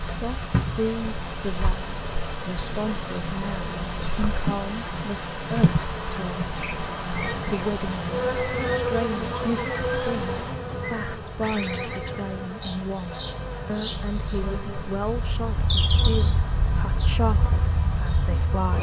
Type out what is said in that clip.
Soft breathes the light, responsive now, in calm with first tone. The wedding rings, strange mystic things, fast bind between in one. Earth and hill, well shod with steel, cut sharply as they fly.